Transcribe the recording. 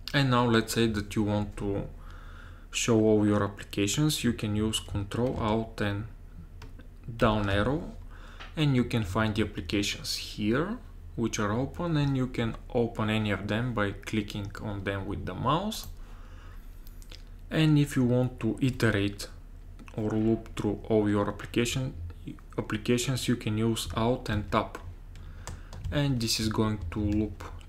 And now let's say that you want to show all your applications. You can use Ctrl Alt and down arrow, and you can find the applications here which are open, and you can open any of them by clicking on them with the mouse. And if you want to iterate or loop through all your applications, you can use Alt and Tab, and this is going to loop